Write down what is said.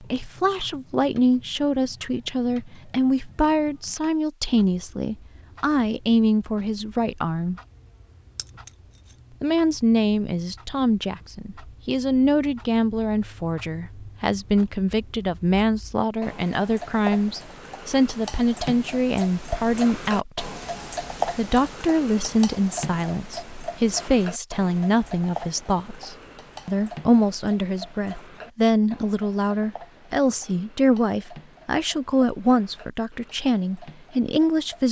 A flash of lightning showed us to each other, and we fired simultaneously, I aiming for his right arm. The man's name is Tom Jackson. He is a noted gambler and forger, has been convicted of manslaughter and other crimes, sent to the penitentiary and pardoned out." The doctor listened in silence, his face telling nothing of his thoughts. Almost under his breath, then a little louder, "Elsie, dear wife, I shall go at once for Dr. Channing, an English physician